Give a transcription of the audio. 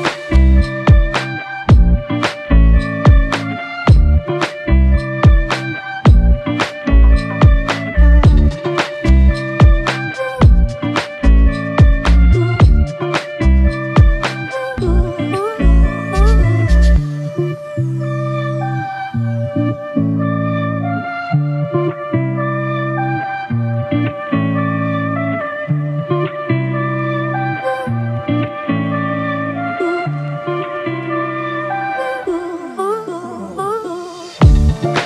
(no speech)